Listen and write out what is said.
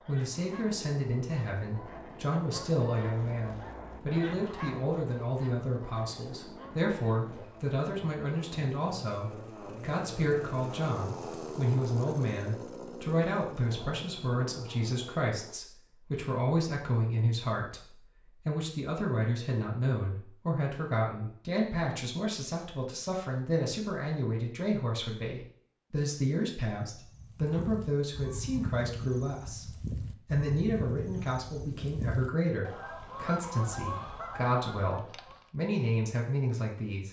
When the Saviour ascended into heaven, John was still a young man, but he lived to be older than all the other apostles. Therefore, that others might understand also, God's Spirit called John, when he was an old man, to write out those precious words of Jesus Christ's, which were always echoing in his heart, and which the other writers had not known, or had forgotten. Dan Patch was more susceptible to suffering than a superannuated dray horse would be. But as the years passed, the number of those who had seen Christ grew less, and the need of a written gospel became ever greater. Constancy, God's will. Many names have meanings like these.